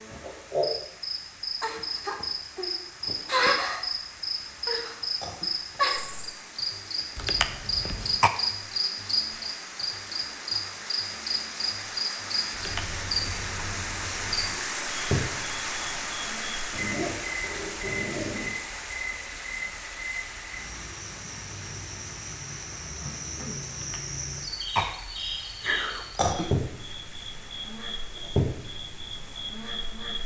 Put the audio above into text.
(no speech)